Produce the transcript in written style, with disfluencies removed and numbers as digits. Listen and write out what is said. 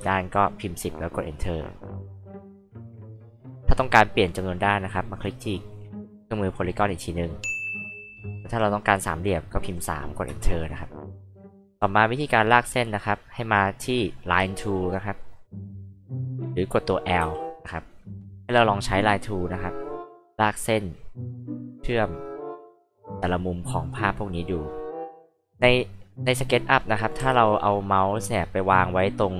ด้านก็พิมพ์10แล้วกด enter ถ้าต้องการเปลี่ยนจำนวนด้านนะครับมาคลิกที่เครื่องมือ polygon อีกทีนึงถ้าเราต้องการสามเหลี่ยมก็พิมพ์3กด enter นะครับต่อมาวิธีการลากเส้นนะครับให้มาที่ line tool นะครับหรือกดตัว L นะครับให้เราลองใช้ line tool นะครับลากเส้นเชื่อมแต่ละมุมของภาพพวกนี้ดูใน SketchUp นะครับถ้าเราเอาเมาส์เนี่ยไปวางไว้ตรง